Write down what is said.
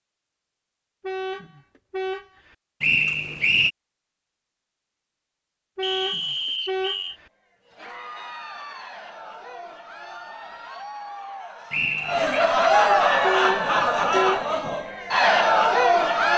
(no speech)